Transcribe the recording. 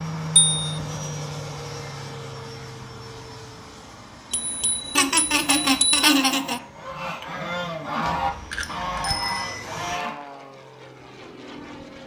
(no speech)